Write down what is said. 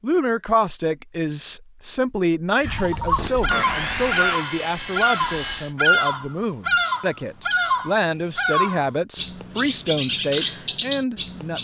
Lunar caustic is simply nitrate of silver, and silver is the astrological symbol of the moon. Connecticut, land of steady habits, freestone state, and nut